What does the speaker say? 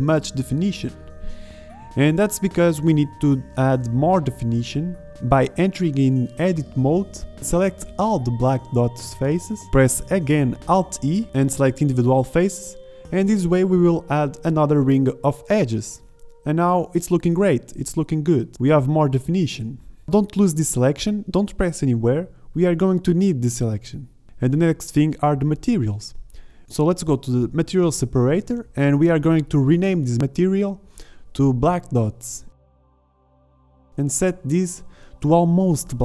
much definition. And that's because we need to add more definition by entering in edit mode, select all the black dots faces, press again Alt E and select individual faces, and this way we will add another ring of edges. And now it's looking great, it's looking good, we have more definition. Don't lose this selection, don't press anywhere, we are going to need this selection. And the next thing are the materials. So let's go to the material separator and we are going to rename this material to black dots and set this to almost black.